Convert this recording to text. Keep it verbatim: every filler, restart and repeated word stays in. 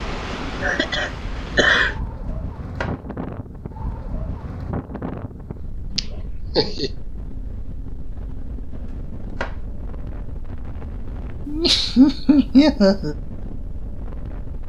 Yeah.